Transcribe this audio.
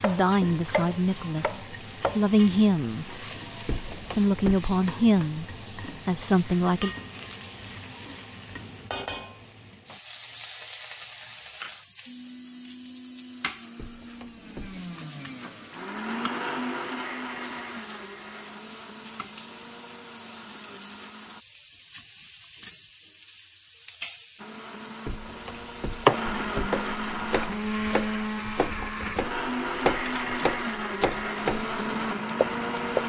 dying beside Nicholas, loving him, and looking upon him as something like an...